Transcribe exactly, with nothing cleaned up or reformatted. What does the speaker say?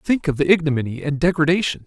Think of the ignominy and degradation.